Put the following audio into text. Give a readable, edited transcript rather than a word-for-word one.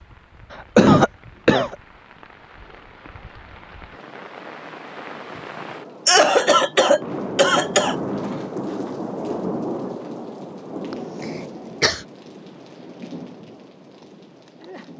(no speech)